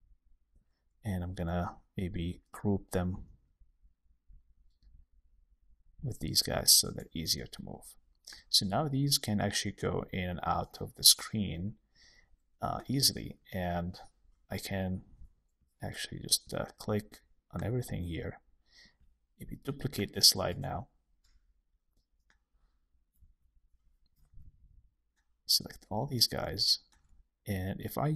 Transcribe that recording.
And I'm gonna maybe group them with these guys so they're easier to move. So now these can actually go in and out of the screen easily, and I can actually just click on everything here, maybe duplicate this slide now, select all these guys, and if I